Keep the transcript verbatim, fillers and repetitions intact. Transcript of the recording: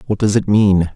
What does it mean?